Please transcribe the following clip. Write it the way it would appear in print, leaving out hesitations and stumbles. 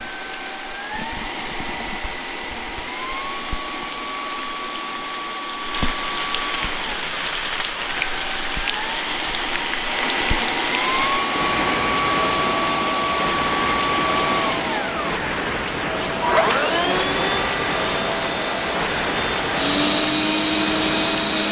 (no speech)